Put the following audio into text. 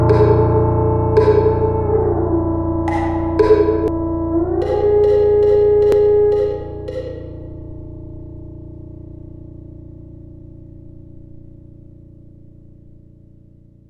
(no speech)